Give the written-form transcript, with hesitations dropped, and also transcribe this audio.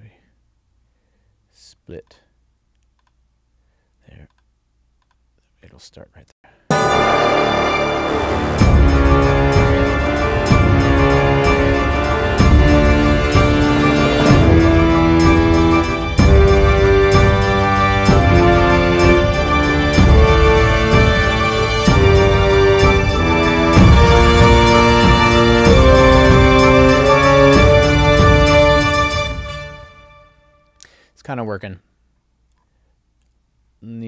split there. It'll start right there. It's kind of working.